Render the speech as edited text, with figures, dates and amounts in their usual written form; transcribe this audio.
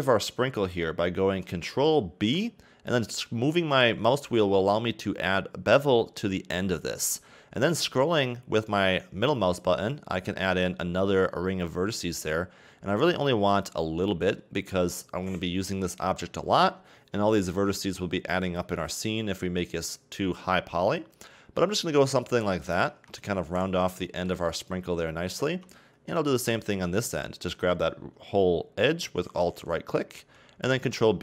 our sprinkle here by going Control B, and then moving my mouse wheel will allow me to add bevel to the end of this. And then scrolling with my middle mouse button, I can add in another ring of vertices there. And I really only want a little bit because I'm going to be using this object a lot, and all these vertices will be adding up in our scene if we make this too high poly. But I'm just going to go with something like that to kind of round off the end of our sprinkle there nicely. And I'll do the same thing on this end. Just grab that whole edge with Alt right click and then Control B.